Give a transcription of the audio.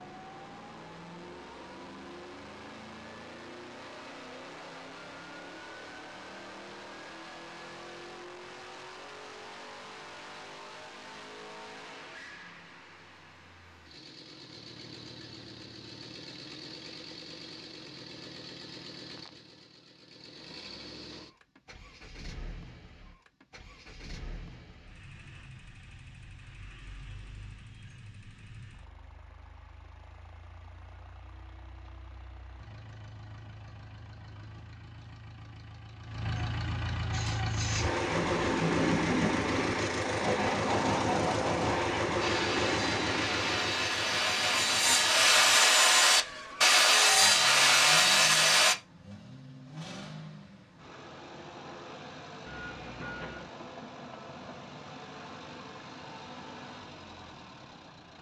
(no speech)